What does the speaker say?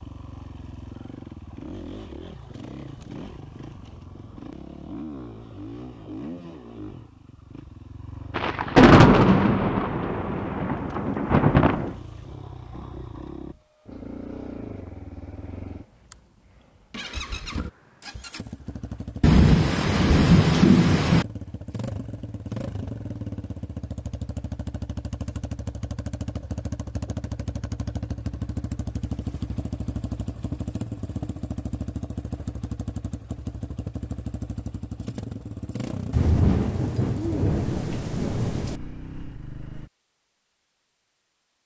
(no speech)